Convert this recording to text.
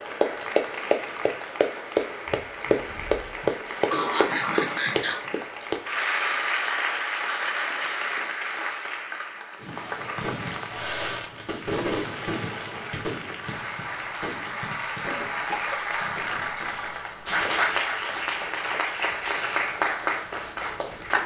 (no speech)